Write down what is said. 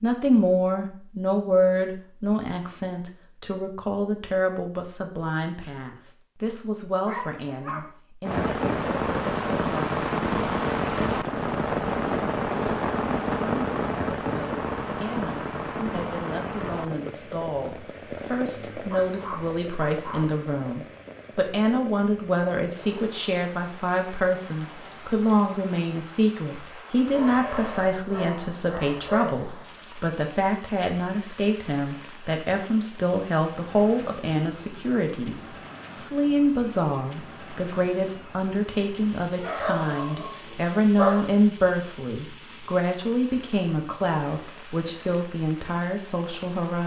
Nothing more, no word, no accent to recall the terrible but sublime past. This was well for Annie, in that it uplifted her thoughts Annie, who had been left alone in the stall, first noticed Willie Price in the room, but Anna wondered whether a secret shared by 5 persons could long remain a secret. He did not precisely anticipate trouble, but the fact had not escaped him that Ephraim still held the whole of Anna's securities. Fleeing Bazaar, the greatest undertaking of its kind ever known in Bursley, gradually became a cloud which filled the entire social horizon.